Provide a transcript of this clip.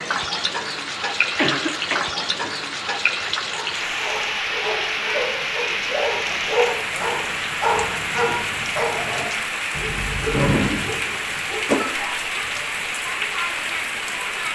(no speech)